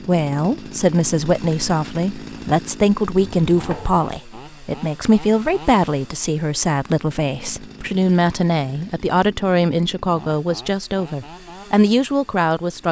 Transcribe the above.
"Well," said Mrs. Whitney softly, "let's think what we can do for Polly. It makes me feel very badly to see her sad little face." The afternoon matinee at the auditorium in Chicago was just over, and the usual crowd was struggling